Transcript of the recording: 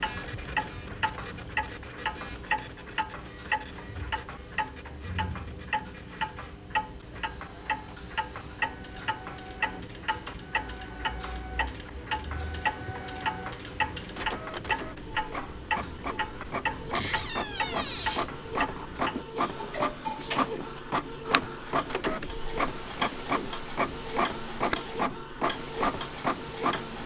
(no speech)